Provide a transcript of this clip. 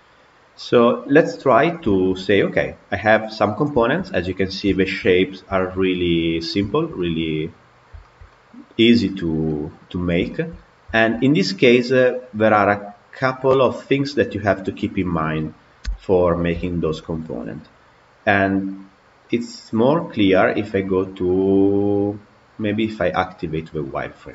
So let's try to say, okay, I have some components. As you can see, the shapes are really simple, really easy to make. And in this case, there are a couple of things that you have to keep in mind for making those components. And it's more clear if I go to, maybe if I activate the wireframe.